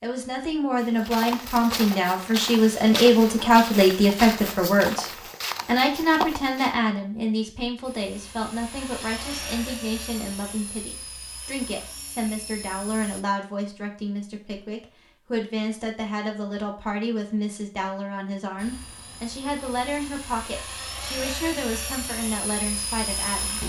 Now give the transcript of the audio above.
It was nothing more than a blind prompting now, for she was unable to calculate the effect of her words. And I cannot pretend that Adam, in these painful days, felt nothing but righteous indignation and loving pity. "Drink it," said Mr. Dowler in a loud voice, directing Mr. Pickwick, who advanced at the head of the little party with Mrs. Dowler on his arm. And she had the letter in her pocket. She was sure there was comfort in that letter in spite of Adam.